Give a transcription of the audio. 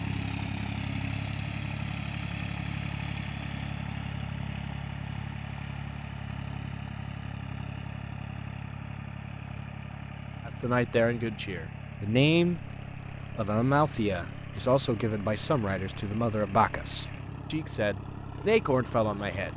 That's the night there in good cheer. The name of Amalthea is also given by some writers to the mother of Bacchus. She said, "An acorn fell on my head.